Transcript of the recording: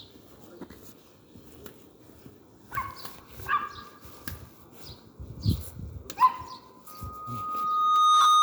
(no speech)